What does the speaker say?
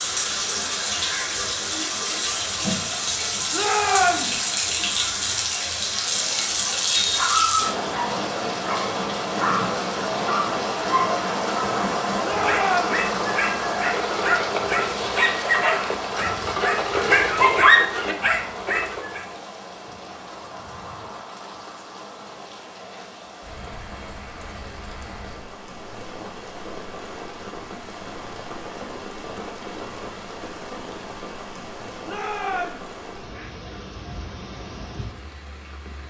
(no speech)